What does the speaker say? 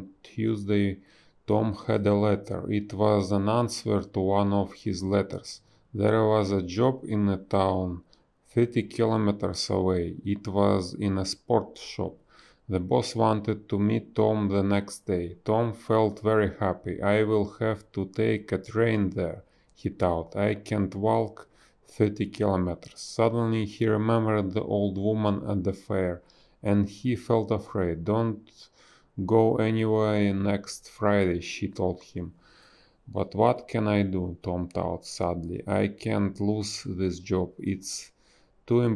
Tuesday, Tom had a letter. It was an answer to one of his letters. There was a job in a town 30 kilometers away. It was in a sports shop. The boss wanted to meet Tom the next day. Tom felt very happy. I will have to take a train there, he thought. I can't walk 30 kilometers. Suddenly he remembered the old woman at the fair, and he felt afraid. Don't go anywhere next Friday, she told him. But what can I do, Tom thought sadly. I can't lose this job. It's too